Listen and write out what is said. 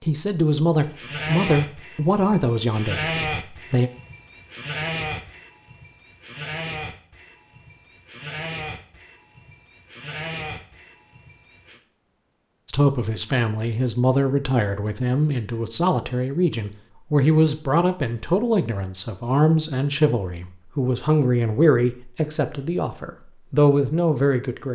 He said to his mother, "Mother, what are those yonder?" They hope of his family, his mother retired with him into a solitary region, where he was brought up in total ignorance of arms and chivalry, who was hungry and weary, accepted the offer, though with no very good grace.